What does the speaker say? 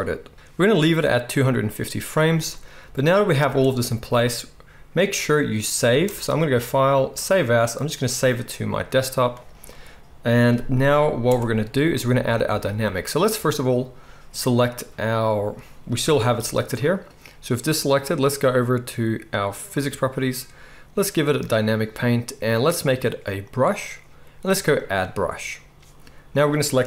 We're going to leave it at 250 frames, but now that we have all of this in place, make sure you save. So I'm going to go File, Save As. I'm just going to save it to my desktop. And now what we're going to do is we're going to add our dynamic. So let's first of all select we still have it selected here. So if this is selected, let's go over to our physics properties. Let's give it a dynamic paint and let's make it a brush. And let's go Add Brush. Now we're going to select